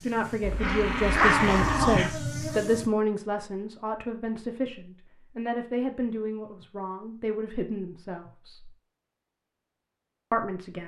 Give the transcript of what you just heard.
Do not forget to give just this moment said that this morning's lessons ought to have been sufficient, and that if they had been doing what was wrong, they would have hidden themselves. Apartments again.